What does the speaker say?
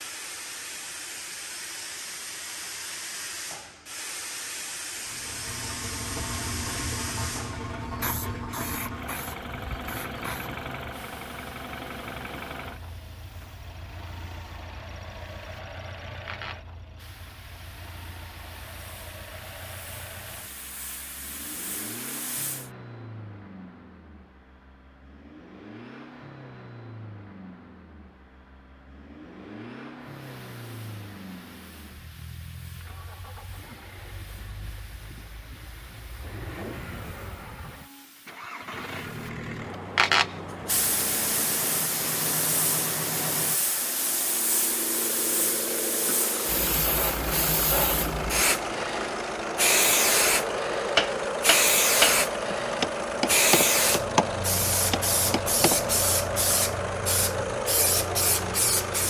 (no speech)